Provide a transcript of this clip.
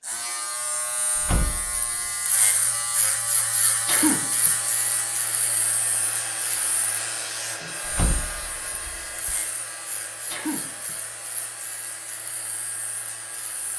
(no speech)